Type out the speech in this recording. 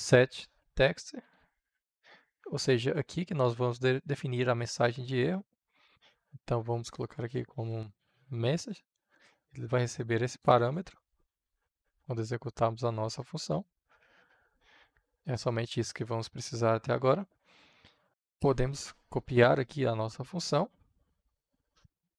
setText, ou seja, aqui que nós vamos definir a mensagem de erro. Então vamos colocar aqui como message. Ele vai receber esse parâmetro quando executarmos a nossa função. É somente isso que vamos precisar até agora. Podemos copiar aqui a nossa função